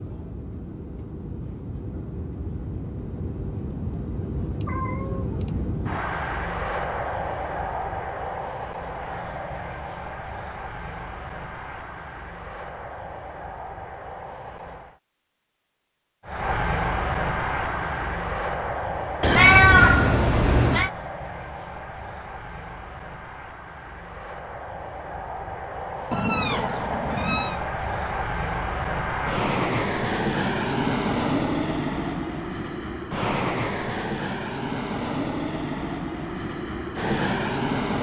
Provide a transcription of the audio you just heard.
(no speech)